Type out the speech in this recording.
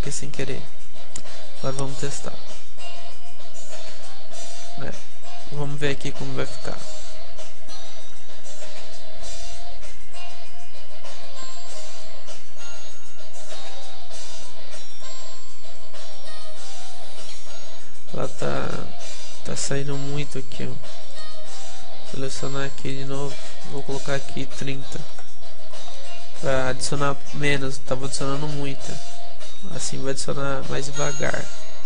Fiquei sem querer. Agora vamos testar. Vamos ver aqui como vai ficar. Ela tá saindo muito aqui, ó. Selecionar aqui de novo. Vou colocar aqui 30 para adicionar menos. Tava adicionando muita. Assim vai adicionar mais devagar.